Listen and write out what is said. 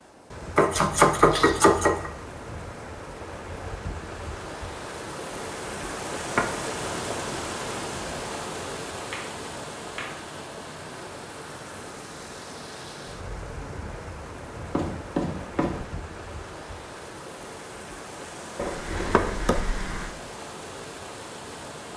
(no speech)